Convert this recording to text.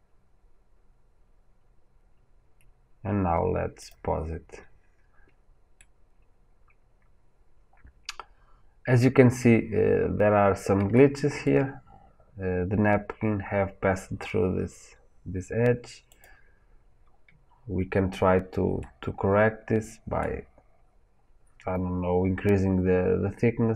And now let's pause it. As you can see, there are some glitches here. The napkin have passed through this edge. We can try to correct this by, I don't know, increasing the thickness.